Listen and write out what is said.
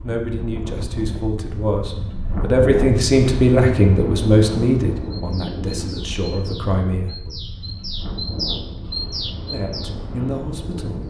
Nobody knew just whose fault it was, but everything seemed to be lacking that was most needed on that desolate shore of the Crimea. Yet, in the hospital,